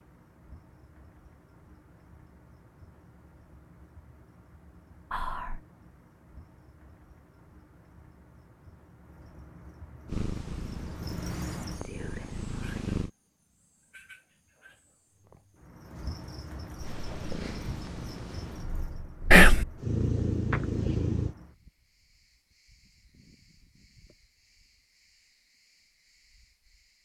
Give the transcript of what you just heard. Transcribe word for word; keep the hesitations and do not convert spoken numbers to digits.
R